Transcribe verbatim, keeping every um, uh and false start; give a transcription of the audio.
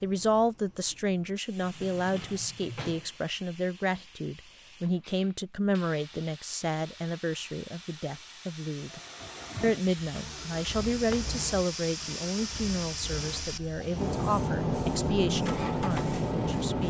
They resolved that the stranger should not be allowed to escape the expression of their gratitude when he came to commemorate the next sad anniversary of the death of Louis the Fourteenth. At midnight I shall be ready to celebrate the only funeral service that we are able to offer in expiation of the crime of which you speak.